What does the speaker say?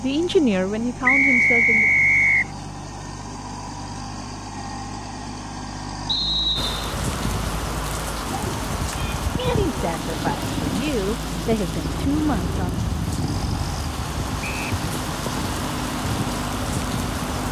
The engineer, when he found himself in the any sacrifice for you, they have been 2 months on